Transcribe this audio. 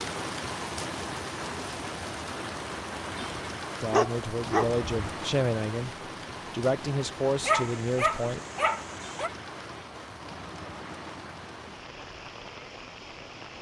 Diagonally towards the village of Scheveningen, directing his course to the nearest point.